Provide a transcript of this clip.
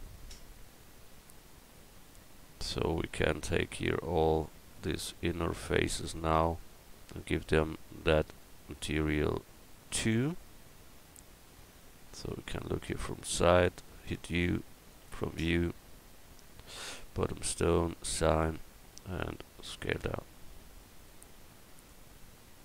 So we can take here all these inner faces now and give them that material 2. So we can look here from side, hit view, from view, bottom stone, sign, and scale down.